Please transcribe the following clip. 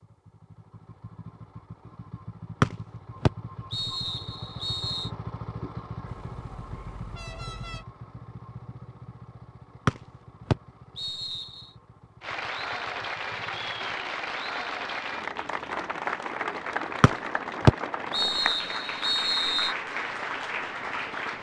(no speech)